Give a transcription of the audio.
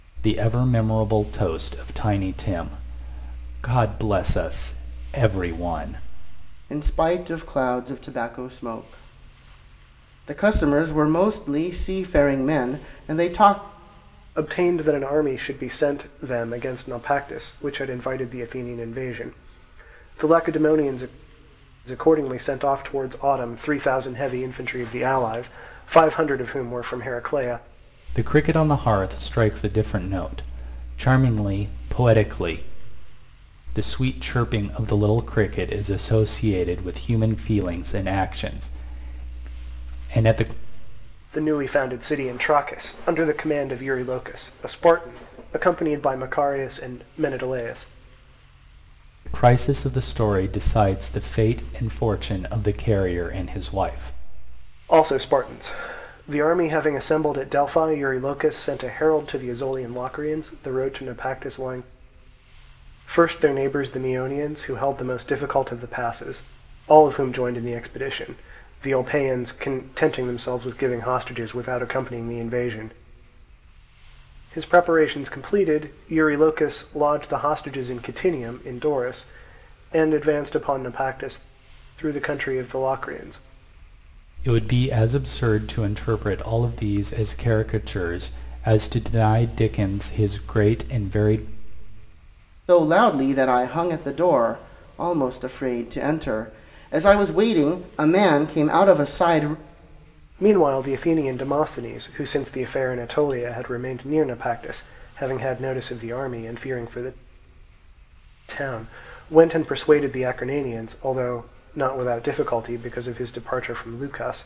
The ever memorable toast of Tiny Tim: God bless us, every one. In spite of clouds of tobacco smoke. The customers were mostly seafaring men, and they obtained that an army should be sent them against Naupactus, which had invited the Athenian invasion. The Lacedaemonians accordingly sent off towards autumn 3,000 heavy infantry of the allies, 500 of whom were from Heraclea. The cricket on the hearth strikes a different note, charmingly, poetically. The sweet chirping of the little cricket is associated with human feelings and actions. And at the newly founded city in Trachis, under the command of Eurylochus, a Spartan, accompanied by Macarius and Menedaius. The crisis of the story decides the fate and fortune of the carrier and his wife. Also Spartans. The army having assembled at Delphi, Eurylochus sent a herald to the Aetolian Locrians, the road to Naupactus lying first their neighbours the Meonians, who held the most difficult of the passes, all of whom joined in the expedition, the Olpaeans contenting themselves with giving hostages without accompanying the invasion. His preparations completed, Eurylochus lodged the hostages in Citinium, in Doris, and advanced upon Naupactus through the country of the Locrians. It would be as absurd to interpret all of these as caricatures as to deny Dickens his great and varied... So loudly that I hung at the door, almost afraid to enter. As I was waiting, a man came out of a side... Meanwhile the Athenian Demosthenes, who since the affair in Aetolia had remained near Naupactus, having had notice of the army and fearing for the town, went and persuaded the Acarnanians, although not without difficulty because of his departure from Leucas,